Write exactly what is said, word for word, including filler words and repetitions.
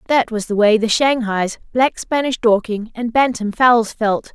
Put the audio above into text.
That was the way the Shanghais, black Spanish dorking, and bantam fowls felt.